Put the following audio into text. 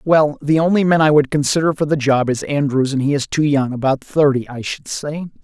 Well, the only man I would consider for the job is Andrews, and he is too young, about 30, I should say.